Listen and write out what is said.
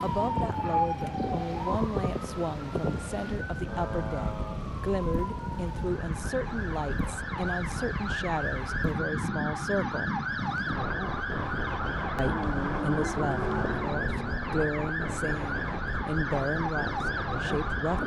Above that lower deck, only one lamp swung from the center of the upper deck, glimmered and threw uncertain lights and uncertain shadows over a small circle. Light in this left, of course, glaring, sand, and barren rocks shaped roughly